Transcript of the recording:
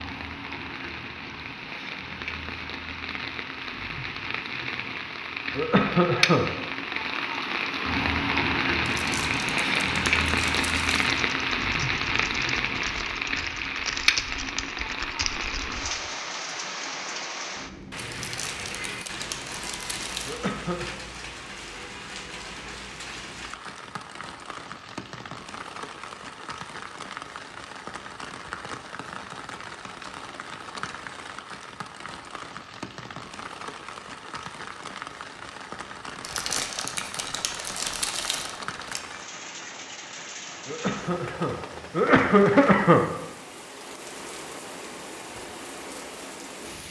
(no speech)